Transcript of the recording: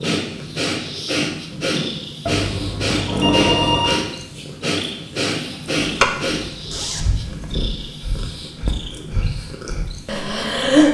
(no speech)